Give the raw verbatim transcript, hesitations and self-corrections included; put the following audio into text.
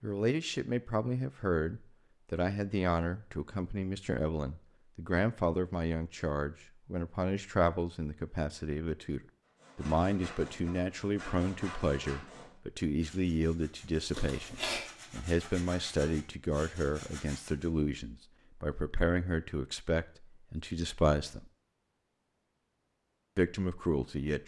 Your ladyship may probably have heard that I had the honor to accompany Mister Evelyn, the grandfather of my young charge, when upon his travels in the capacity of a tutor. The mind is but too naturally prone to pleasure, but too easily yielded to dissipation. It has been my study to guard her against their delusions, by preparing her to expect and to despise them. Victim of cruelty, yet